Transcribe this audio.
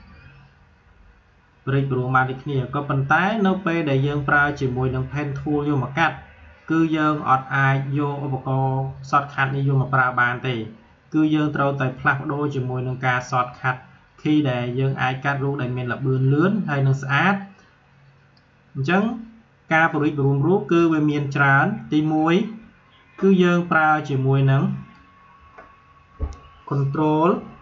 break room mà đi có phần tái nó pe để dương pra chỉ mùi đường pen thua vô mà cắt cứ dương ọt ai vô ô short cut đi vô mà pra bàn thì cứ dương trâu tại plug đôi chỉ mùi đường ca short cut khi để dương ai cắt rú để mình là bươn lướn hay nó sát chẳng ca break room rú cứ về miền trán tí muối cứ dương pra chỉ mùi nắng control